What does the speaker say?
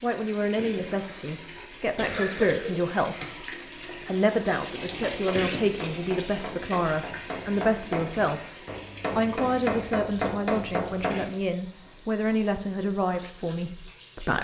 right when you are in any necessity, get back your spirits and your health. And never doubt that the step you are now taking will be the best for Clara, and the best for yourself. I inquired of the servant at my lodging, when she let me in, whether any letter had arrived for me.